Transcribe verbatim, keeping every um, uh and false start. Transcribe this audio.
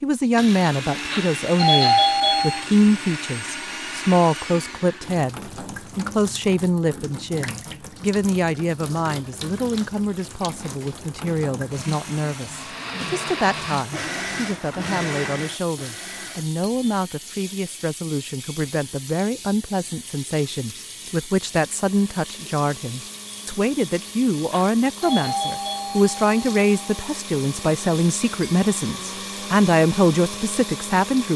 He was a young man about Tito's own age, with keen features, small, close-clipped head, and close-shaven lip and chin, given the idea of a mind as little encumbered as possible with material that was not nervous. Just at that time, Tito felt a hand laid on his shoulder, and no amount of previous resolution could prevent the very unpleasant sensation with which that sudden touch jarred him. Persuaded that you are a necromancer who is trying to raise the pestilence by selling secret medicines, and I am told your specifics have in truth